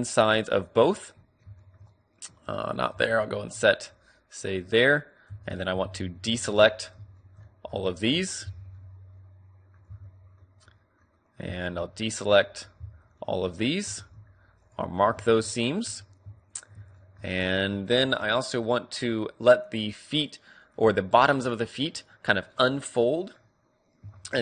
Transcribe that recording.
sides of both. Not there. I'll go and set, say, there. And then I want to deselect all of these. And I'll deselect all of these. I'll mark those seams. And then I also want to let the feet, or the bottoms of the feet, kind of unfold